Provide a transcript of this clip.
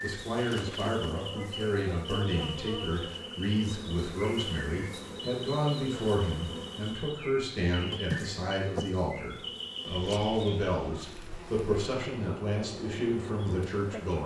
The squire and Barbara, who carried a burning taper wreathed with rosemary, had gone before him and took her stand at the side of the altar. Of all the bells, the procession at last issued from the church door.